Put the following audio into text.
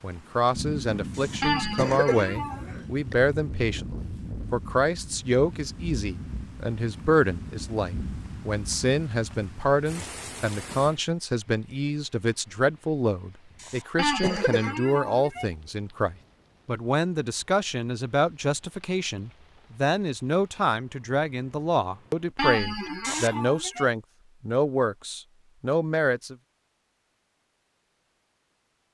When crosses and afflictions come our way, we bear them patiently, for Christ's yoke is easy and his burden is light. When sin has been pardoned and the conscience has been eased of its dreadful load, a Christian can endure all things in Christ. But when the discussion is about justification, then is no time to drag in the law, so depraved that no strength, no works, no merits of